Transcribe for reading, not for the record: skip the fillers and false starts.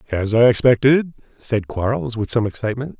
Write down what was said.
"As I expected," said Quarles with some excitement.